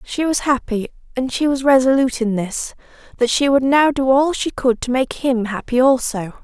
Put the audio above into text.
She was happy, and she was resolute in this, that she would now do all she could to make him happy also.